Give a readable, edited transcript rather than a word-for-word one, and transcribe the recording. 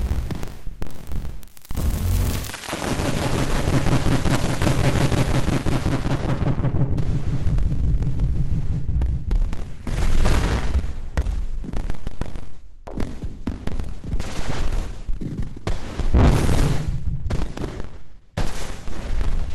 (no speech)